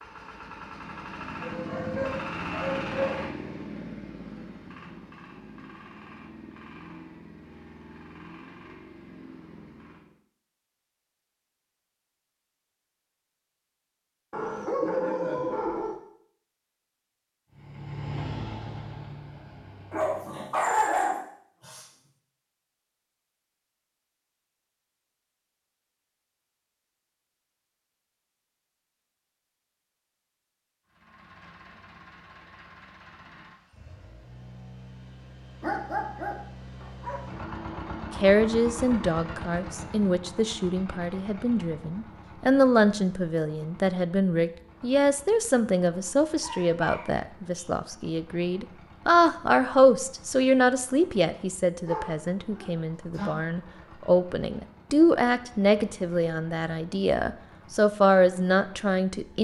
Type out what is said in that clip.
Carriages and dog carts in which the shooting party had been driven, and the luncheon pavilion that had been rigged. Yes, there's something of a sophistry about that, Veslovsky agreed. Ah, our host, so you're not asleep yet, he said to the peasant who came into the barn, opening it. Do act negatively on that idea, so far as not trying to